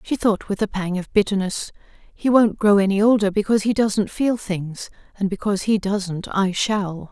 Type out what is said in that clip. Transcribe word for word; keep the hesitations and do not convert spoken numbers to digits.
She thought with a pang of bitterness, "He won't grow any older because he doesn't feel things, and because he doesn't, I shall."